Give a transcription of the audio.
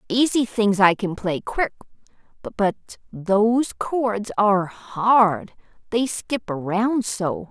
Easy things I can play quick, but those chords are hard. They skip around so.